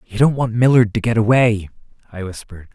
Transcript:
"You don't want Millard to get away," I whispered.